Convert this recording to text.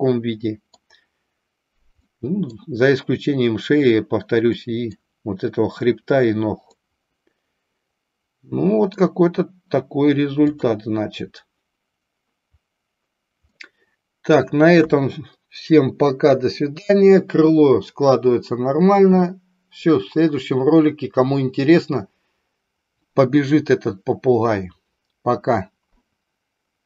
таком виде. Ну, за исключением шеи, повторюсь, и вот этого хребта и ног. Ну вот какой-то такой результат, значит. Так, на этом всем пока, до свидания. Крыло складывается нормально. Все, в следующем ролике, кому интересно, побежит этот попугай. Пока.